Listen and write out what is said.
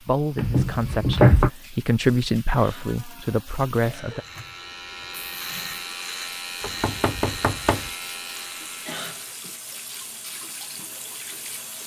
Bold in his conceptions, he contributed powerfully to the progress of the